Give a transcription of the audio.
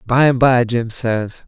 By and by, Jim says,